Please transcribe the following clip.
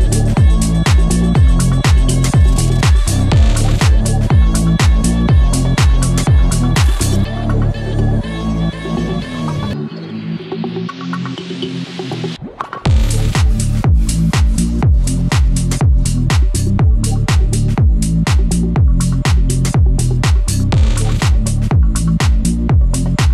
(no speech)